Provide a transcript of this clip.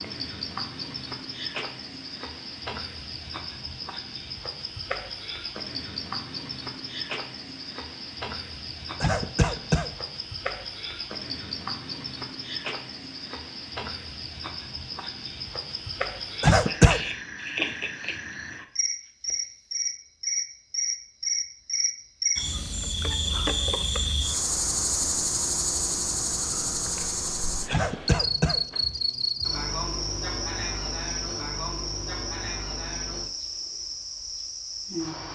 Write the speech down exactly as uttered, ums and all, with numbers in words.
(no speech)